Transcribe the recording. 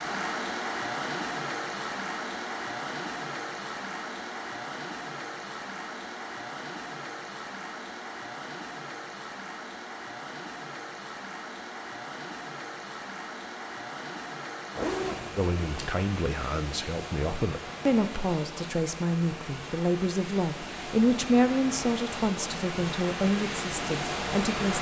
Rowan's kindly hands helped me up on it. I did not pause to trace minutely the labours of love in which Marian sought at once to forget her own existence and to place